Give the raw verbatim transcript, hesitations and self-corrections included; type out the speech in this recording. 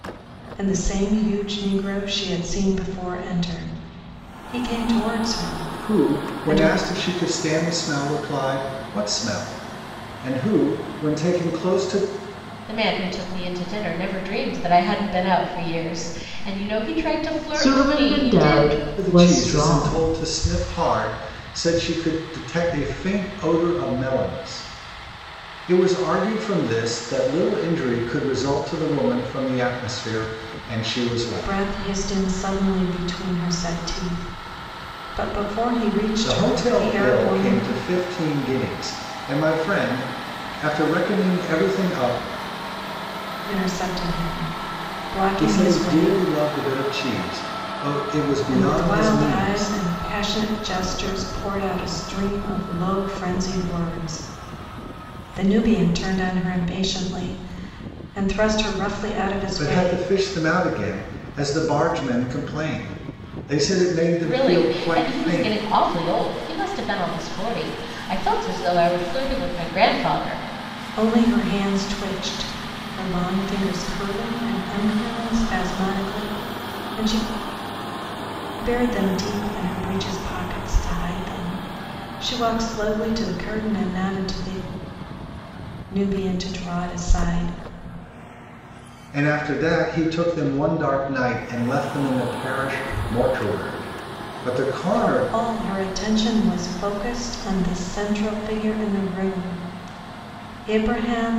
and the same huge Negro she had seen before entered. He came towards her. Who, when asked if she could stand the smell, replied, "What smell?" And who, when taken close to... The man who took me into dinner never dreamed that I hadn't been out for years. And you know he tried to flirt with me, he did. The cheese strong. And told to sniff hard, said she could detect a faint odor of melons. It was argued from this that little injury could result to the woman from the atmosphere, and she was left. Breath hissed in suddenly between her set teeth. But before he reached the her, hotel the bill came to fifteen guineas, and my friend, after reckoning everything up, intercepted him, blocking his way. He said he dearly loved a bit of cheese. Oh, it was beyond his means. Wild eyes and passionate gestures poured out a stream of low, frenzied words. The Nubian turned on her impatiently and thrust her roughly out of his way. But had to fish them out again, as the bargemen complained. They said it made them really? feel quite faint. And he was getting awfully old. He must have been almost forty. I felt as though I were flirting with my grandfather. Only her hands twitched, her long fingers curling and uncurling spasmodically, and she buried them deep in her breeches pockets to hide them. She walked slowly to the curtain and nodded to the Nubian to draw it aside. And after that, he took them one dark night and left them in the parish mortuary. But the coroner... All her attention was focused on the central figure in the room, Abraham